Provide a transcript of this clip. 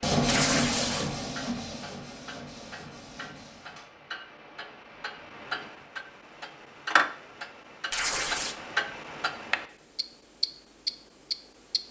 (no speech)